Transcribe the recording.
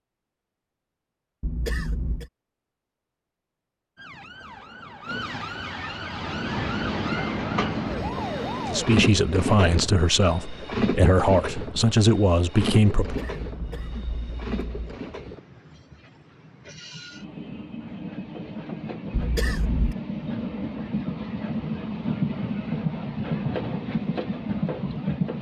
Species of defiance to herself, and her heart, such as it was, became